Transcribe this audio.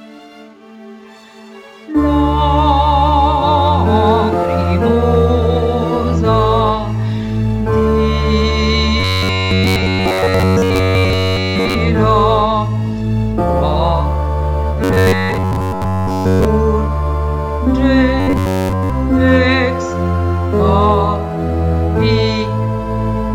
(no speech)